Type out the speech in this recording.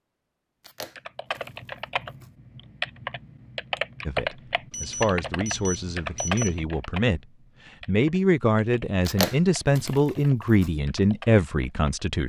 of it, as far as the resources of the community will permit, may be regarded as an indispensable ingredient in every constitution.